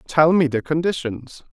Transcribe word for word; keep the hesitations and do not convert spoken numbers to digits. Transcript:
Tell me the conditions.